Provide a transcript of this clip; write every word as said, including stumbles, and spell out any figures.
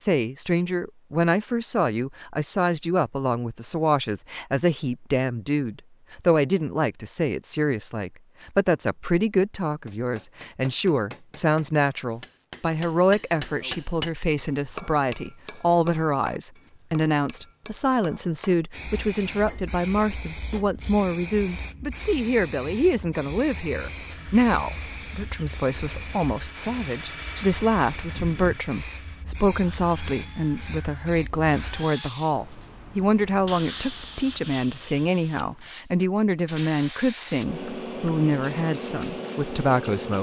Say, stranger, when I first saw you I sized you up along with the Siwashes as a heap damn dude, though I didn't like to say it serious like. But that's a pretty good talk of yours, and sure sounds natural." By heroic effort she pulled her face into sobriety, all but her eyes, and announced. A silence ensued, which was interrupted by Marston, who once more resumed. "But see here, Billy, he isn't going to live here. Now." Bertram's voice was almost savage. This last was from Bertram, spoken softly and with a hurried glance toward the hall. He wondered how long it took to teach a man to sing anyhow, and he wondered if a man could sing who never had sung. With tobacco smoke